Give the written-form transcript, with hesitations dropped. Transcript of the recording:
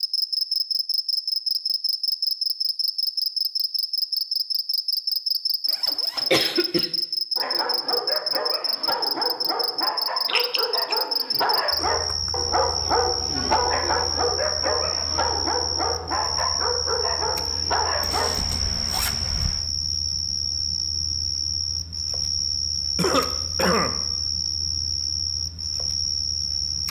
(no speech)